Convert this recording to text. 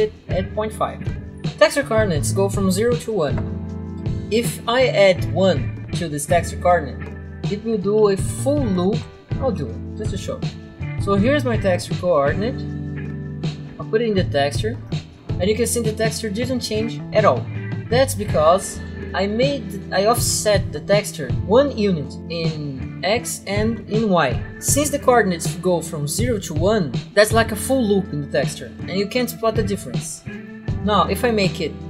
it at 0.5. Texture coordinates go from 0 to 1. If I add 1 to this texture coordinate, it will do a full loop. I'll do it just to show. So here's my texture coordinate. I'll put it in the texture, and you can see the texture didn't change at all. That's because I offset the texture 1 unit in X and in Y. Since the coordinates go from 0 to 1, that's like a full loop in the texture, and you can't spot the difference. Now, if I make it